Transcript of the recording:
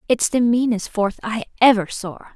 It's the meanest fourth I ever saw.